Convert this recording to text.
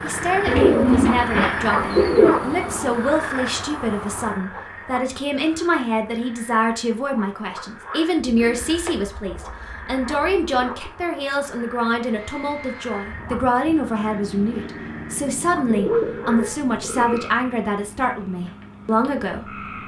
He stared at me with his never lip dropping, looked so willfully stupid of a sudden that it came into my head that he desired to avoid my questions. Even demure Cece was pleased, and Dory and John kicked their heels on the ground in a tumult of joy. The growling overhead was renewed, so suddenly and with so much savage anger that it startled me. Long ago,